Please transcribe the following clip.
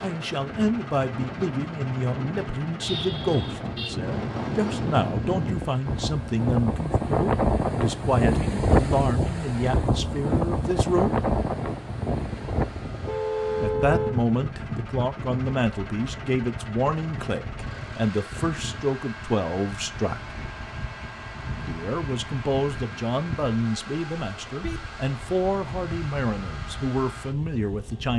I shall end by believing in the omnipotence of the ghost, he said. Just now, don't you find something uncomfortable, disquieting, alarming in the atmosphere of this room? At that moment, the clock on the mantelpiece gave its warning click, and the first stroke of 12 struck. The air was composed of John Bunsby, the master, and 4 hardy mariners who were familiar with the Chinese